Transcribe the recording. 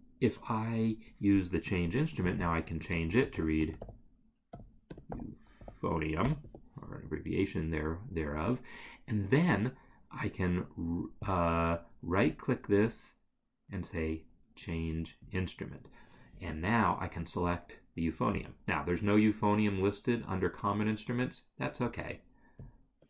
If I use the change instrument, now I can change it to read euphonium, or an abbreviation thereof, and then I can right-click this and say change instrument. And now I can select the euphonium. Now, there's no euphonium listed under common instruments. That's okay.